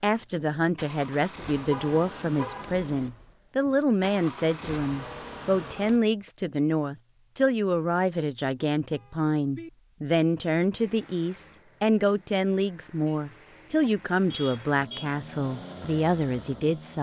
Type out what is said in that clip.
After the hunter had rescued the dwarf from his prison, the little man said to him, "Go 10 leagues to the north till you arrive at a gigantic pine. Then turn to the east and go 10 leagues more till you come to a black castle." The other, as he did so,